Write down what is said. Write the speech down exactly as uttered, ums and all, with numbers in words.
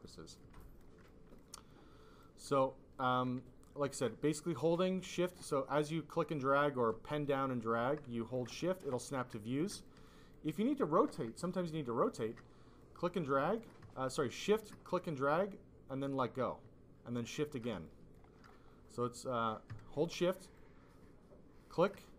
purposes. So, um, like I said, basically holding shift. So as you click and drag or pen down and drag, you hold shift, it'll snap to views. If you need to rotate, sometimes you need to rotate, click and drag, uh, sorry, shift, click and drag, and then let go. And then shift again. So it's uh, hold shift, click,